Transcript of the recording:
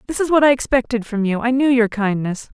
This is what I expected from you. I knew your kindness.